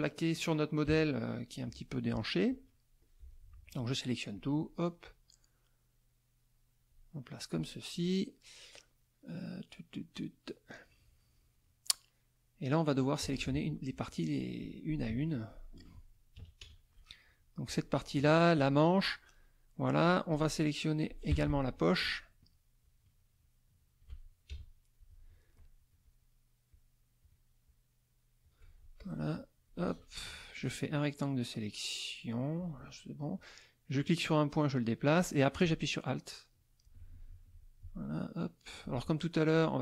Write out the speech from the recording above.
plaqué sur notre modèle qui est un petit peu déhanché. Donc je sélectionne tout, hop, on place comme ceci. Et là on va devoir sélectionner les parties une à une. Donc cette partie là, la manche, voilà, on va sélectionner également la poche. Voilà, hop, je fais un rectangle de sélection, voilà, c'est bon. Je clique sur un point, je le déplace, et après j'appuie sur Alt. Voilà, hop. Alors comme tout à l'heure,